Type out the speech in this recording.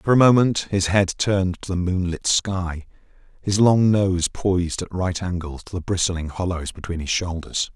For a moment his head turned to the moonlit sky, his long nose poised at right angles to the bristling hollows between his shoulders.